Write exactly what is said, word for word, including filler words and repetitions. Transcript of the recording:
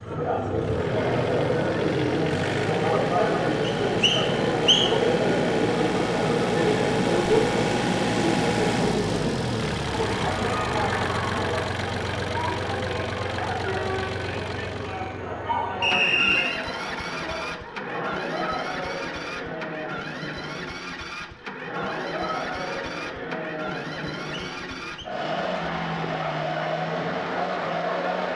(no speech)